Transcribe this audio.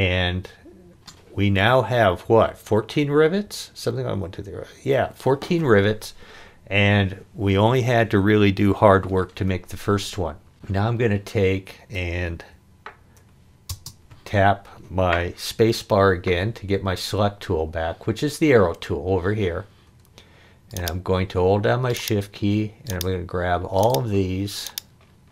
And we now have what, 14 rivets? Something like 1, 2, 3. Yeah, 14 rivets. And we only had to really do hard work to make the first one. Now I'm going to take and tap my space bar again to get my select tool back, which is the arrow tool over here. And I'm going to hold down my shift key and I'm going to grab all of these